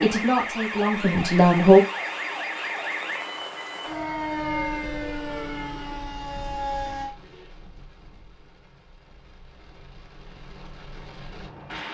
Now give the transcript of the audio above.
It did not take long for him to learn hope.